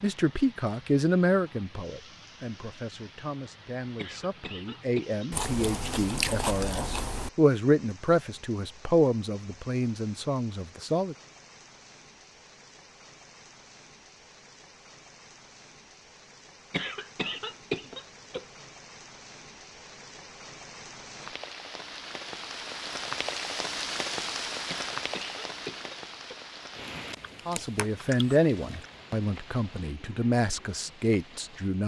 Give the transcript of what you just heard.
Mr. Peacock is an American poet, and Professor Thomas Danley Suppley, A.M., Ph.D., F.R.S., who has written a preface to his Poems of the Plains and Songs of the Solitude. Possibly offend anyone. Silent company to Damascus gates drew nigh.